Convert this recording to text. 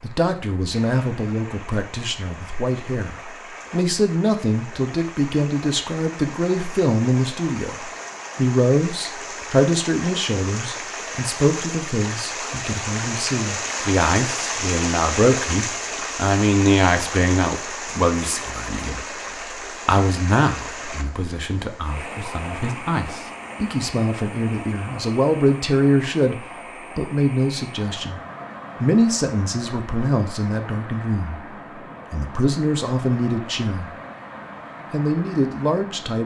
The doctor was an affable local practitioner with white hair, and he said nothing till Dick began to describe the gray film in the studio. He rose, tried to straighten his shoulders, and spoke to the face he could hardly see. The ice being broken, the ice being you see what I mean. I was now in a position to ask for some of his ice. Inky smiled from ear to ear, as a well-bred terrier should, but made no suggestion. Many sentences were pronounced in that darkened room, and the prisoners often needed cheering, and they needed large type